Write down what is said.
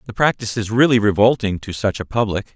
The practice is really revolting to such a public.